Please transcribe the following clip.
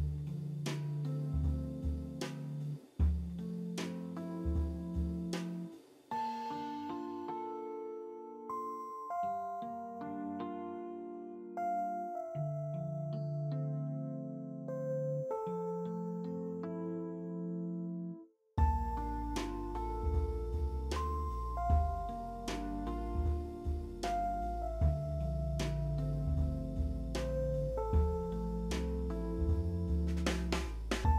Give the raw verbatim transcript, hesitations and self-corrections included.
(no speech)